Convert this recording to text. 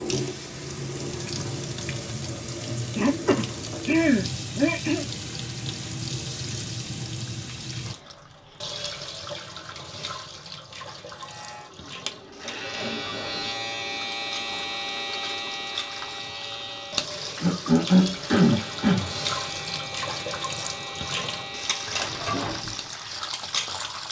(no speech)